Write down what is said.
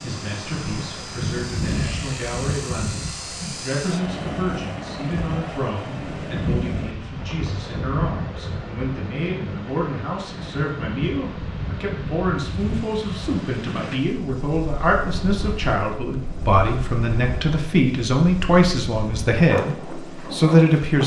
His masterpiece, preserved in the National Gallery of London, represents the Virgin seated on a throne and holding the infant Jesus in her arms. When the maid in the boarding house had served my meal, I kept pouring spoonfuls of soup into my heel with all the artlessness of childhood. Body from the neck to the feet is only twice as long as the head, so that it appears